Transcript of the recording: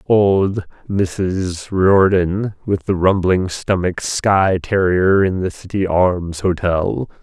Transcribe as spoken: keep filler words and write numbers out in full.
Old Missus Riordan, with the rumbling stomach Skye Terrier in the City Arms Hotel.